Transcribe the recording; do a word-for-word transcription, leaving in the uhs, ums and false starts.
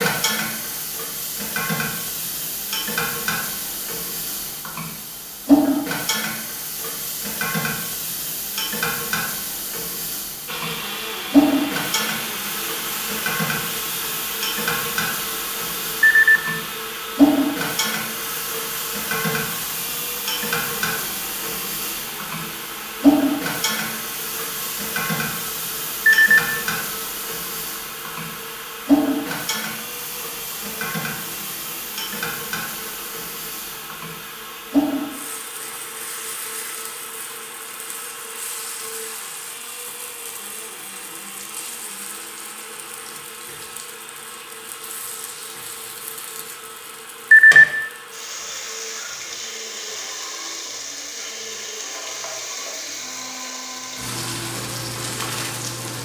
(no speech)